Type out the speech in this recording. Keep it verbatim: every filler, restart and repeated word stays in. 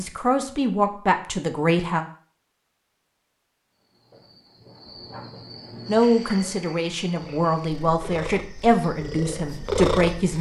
Crosby walked back to the great house. No consideration of worldly welfare should ever induce him to break his